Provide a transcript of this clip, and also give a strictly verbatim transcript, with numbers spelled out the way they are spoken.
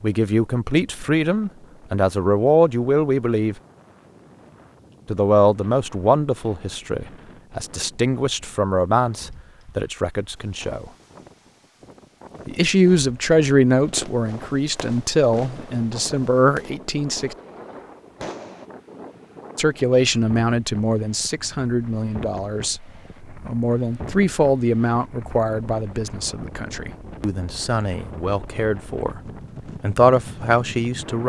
We give you complete freedom, and as a reward you will, we believe, to the world the most wonderful history, as distinguished from romance, that its records can show. The issues of Treasury notes were increased until, in December eighteen sixty, circulation amounted to more than six hundred million dollars, or more than threefold the amount required by the business of the country. Smooth and sunny, well cared for, and thought of how she used to run.